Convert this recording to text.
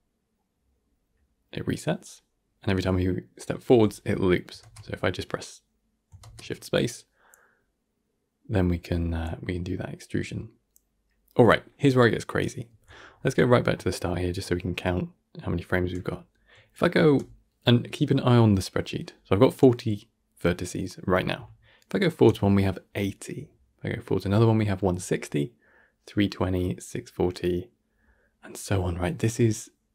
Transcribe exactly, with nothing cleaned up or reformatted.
it resets. And every time we step forwards, it loops. So if I just press shift space, then we can, uh, we can do that extrusion. All right, here's where it gets crazy. Let's go right back to the start here, just so we can count how many frames we've got. If I go and keep an eye on the spreadsheet, so I've got forty vertices right now. If I go forward to one, we have eighty. If I go forward to another one, we have one sixty, three twenty, six forty, and so on, right? This is